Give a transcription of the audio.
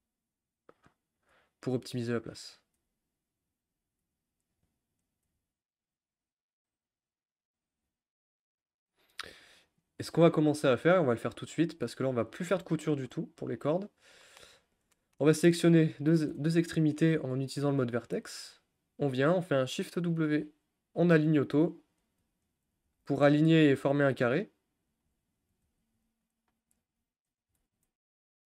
pour optimiser la place. Et ce qu'on va commencer à faire, on va le faire tout de suite, parce que là on va plus faire de couture du tout pour les cordes. On va sélectionner deux extrémités en utilisant le mode vertex. On vient, on fait un Shift W, on aligne auto, pour aligner et former un carré.